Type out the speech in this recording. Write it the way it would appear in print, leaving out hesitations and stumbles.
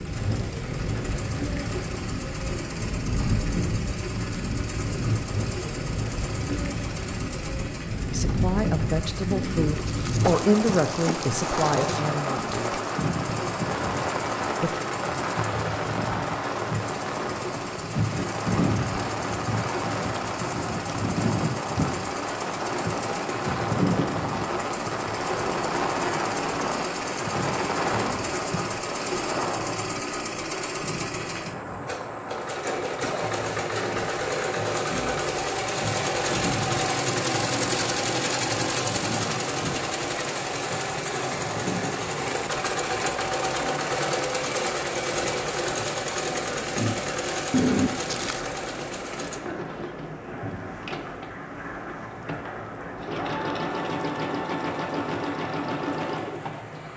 Supply of vegetable food, or indirectly a supply of animal food.